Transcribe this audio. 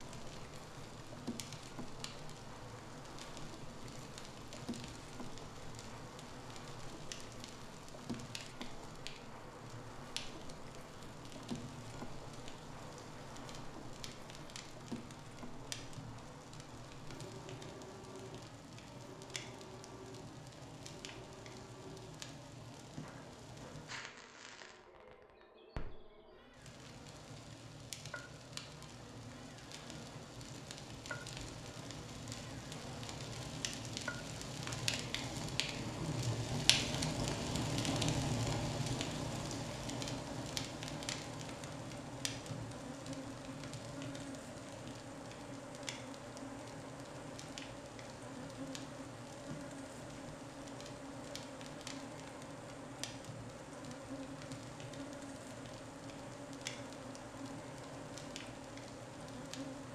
(no speech)